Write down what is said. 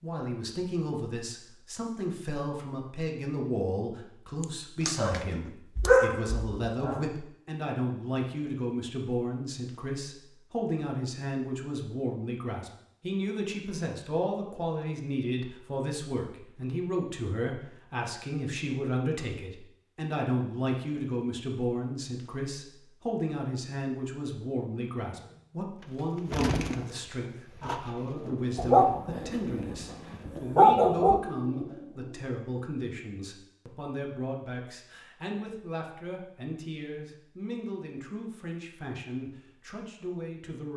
While he was thinking over this, something fell from a peg in the wall close beside him. It was a leather whip. "And I don't like you to go, Mr. Bourne," said Chris, holding out his hand, which was warmly grasped. He knew that she possessed all the qualities needed for this work, and he wrote to her, asking if she would undertake it. "And I don't like you to go, Mr. Bourne," said Chris, holding out his hand, which was warmly grasped. What one woman had the strength, the power, the wisdom, the tenderness to meet and overcome the terrible conditions upon their broad backs, and with laughter and tears, mingled in true French fashion, trudged away to the